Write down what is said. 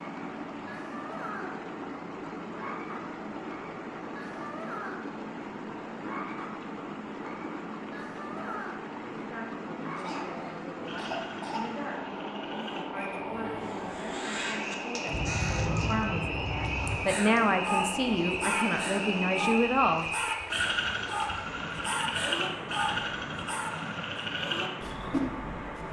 But now I can see you. I cannot recognize you at all.